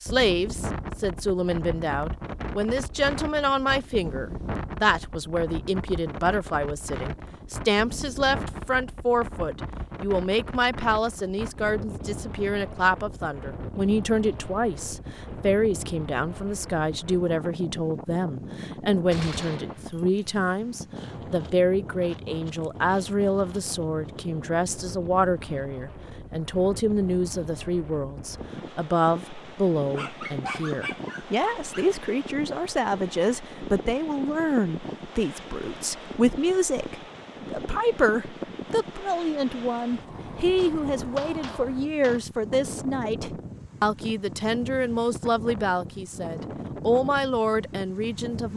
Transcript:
"Slaves," said Suleiman bin Daud, "when this gentleman on my finger," that was where the impudent butterfly was sitting, "stamps his left front forefoot, you will make my palace and these gardens disappear in a clap of thunder." When he turned it twice, fairies came down from the sky to do whatever he told them. And when he turned it 3 times, the very great angel Azrael of the sword came dressed as a water carrier and told him the news of the 3 worlds, above, below, and here. Yes, these creatures are savages, but they will learn, these brutes, with music. The piper, the brilliant one, he who has waited for years for this night. Balki, the tender and most lovely Balki, said, "O my lord and regent of